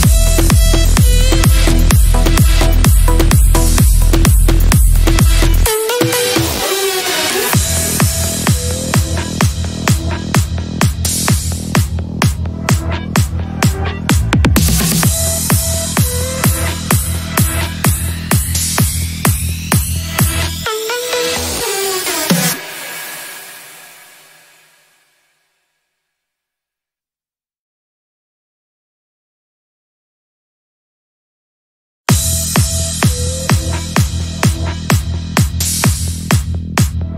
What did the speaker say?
(no speech)